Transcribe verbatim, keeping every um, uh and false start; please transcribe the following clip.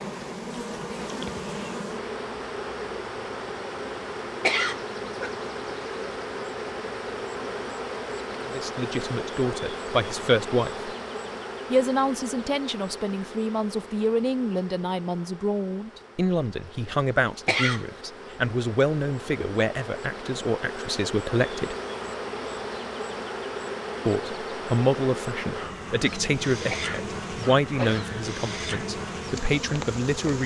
This legitimate daughter by his first wife. He has announced his intention of spending three months of the year in England and nine months abroad. In London, he hung about the green rooms and was a well-known figure wherever actors or actresses were collected. Ford, a model of fashion, a dictator of etiquette, widely known for his accomplishments, the patron of literary